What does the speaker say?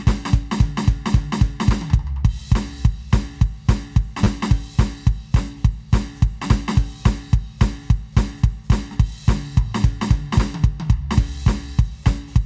(no speech)